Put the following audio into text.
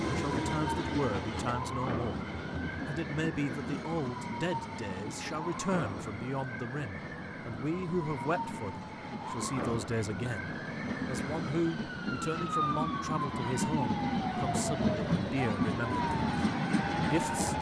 shall the times that were be times no more, and it may be that the old, dead days shall return from beyond the rim, and we who have wept for them shall see those days again, as one who, returning from long travel to his home, comes suddenly on dear remembered things. Gifts